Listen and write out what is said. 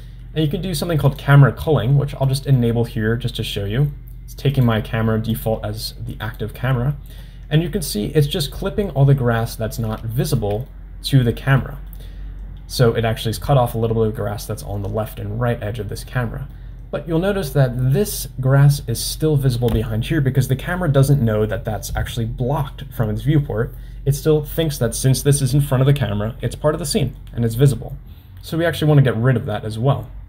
And you can do something called camera culling, which I'll just enable here just to show you. It's taking my camera default as the active camera. And you can see it's just clipping all the grass that's not visible to the camera. So it actually has cut off a little bit of grass that's on the left and right edge of this camera. But you'll notice that this grass is still visible behind here because the camera doesn't know that that's actually blocked from its viewport. It still thinks that since this is in front of the camera, it's part of the scene and it's visible. So we actually want to get rid of that as well.